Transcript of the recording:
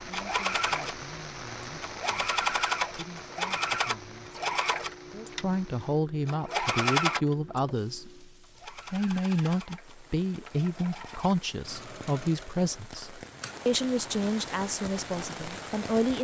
Trying to hold him up to the ridicule of others, they may not be even conscious of his presence. The station was changed as soon as possible. An early